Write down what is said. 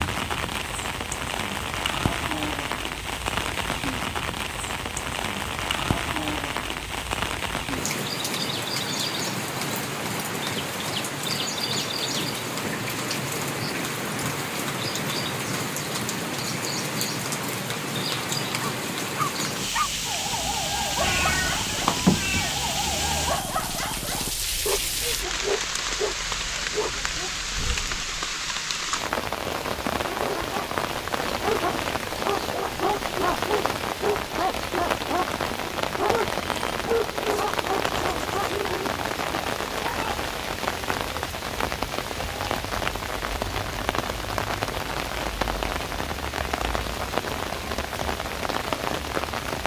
(no speech)